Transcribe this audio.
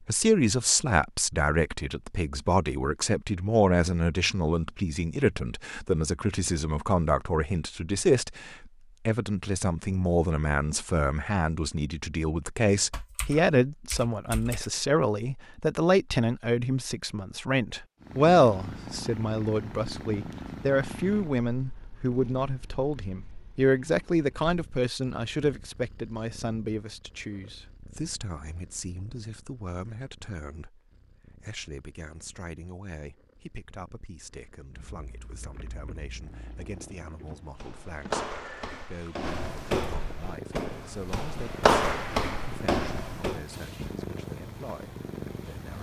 A series of slaps directed at the pig's body were accepted more as an additional and pleasing irritant than as a criticism of conduct or a hint to desist. Evidently something more than a man's firm hand was needed to deal with the case. He added, somewhat unnecessarily, that the late tenant owed him 6 months' rent. "Well," said my lord brusquely, "there are few women who would not have told him. You're exactly the kind of person I should have expected my son Beavis to choose." This time it seemed as if the worm had turned. Ashley began striding away. He picked up a pea stick and flung it with some determination against the animal's mottled flanks. Go life, so long as they can perfection of their settings which they employ.